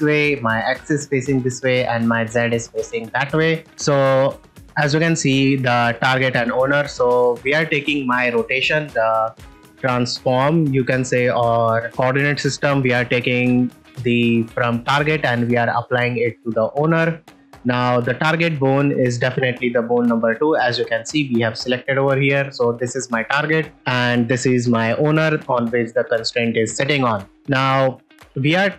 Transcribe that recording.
way, my X is facing this way, and my Z is facing that way. So as you can see, the target and owner, so we are taking my rotation, the transform you can say, or coordinate system, we are taking the from target and we are applying it to the owner. Now the target bone is definitely the bone number 2. As you can see, we have selected over here. So this is my target and this is my owner on which the constraint is sitting on. Now we are